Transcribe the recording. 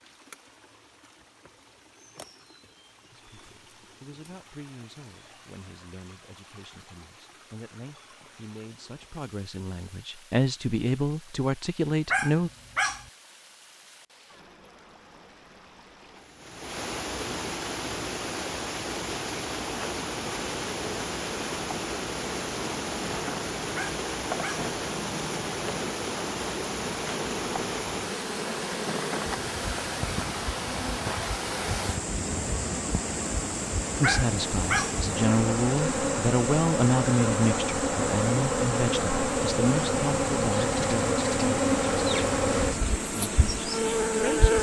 He was about 3 years old when his learned education commenced, and at length he made such progress in language as to be able to articulate no... I'm satisfied, as a general rule, that a well-amalgamated mixture of animal and vegetable is the most helpful diet to develop. Gracious